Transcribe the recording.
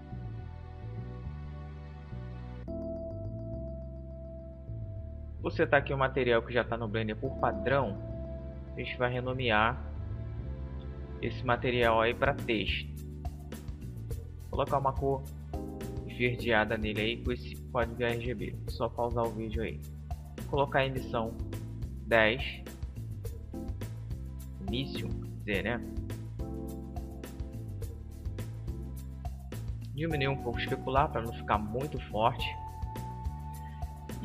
Vou setar aqui o material que já está no Blender por padrão. A gente vai renomear esse material aí para texto. Vou colocar uma cor esverdeada nele aí com esse código RGB. Só pausar o vídeo aí. Vou colocar a emissão 10. Início, quer dizer, né? Diminuir um pouco o especular para não ficar muito forte.